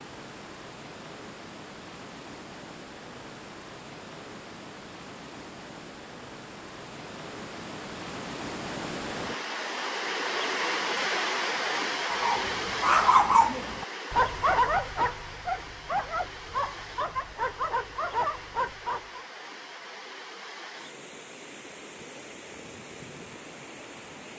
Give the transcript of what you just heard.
(no speech)